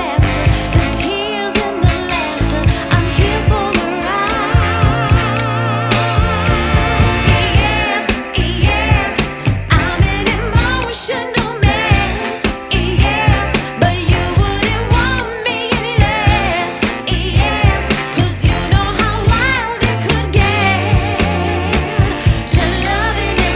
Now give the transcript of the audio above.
(no speech)